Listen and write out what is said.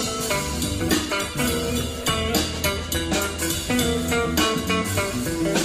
(no speech)